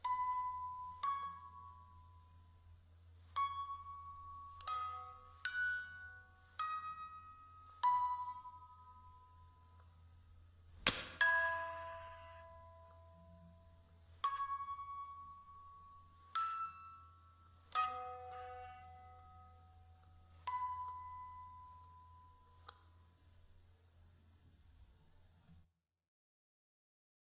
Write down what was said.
(no speech)